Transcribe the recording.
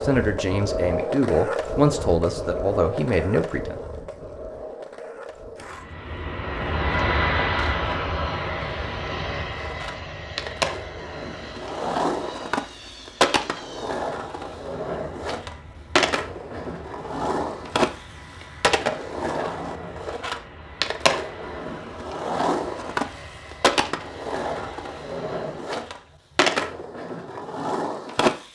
Senator James A. McDougal once told us that although he made no pretense